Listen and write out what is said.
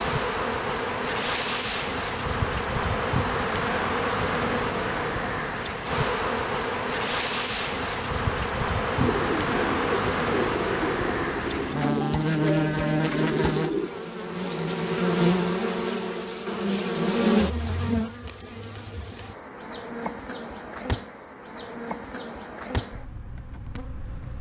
(no speech)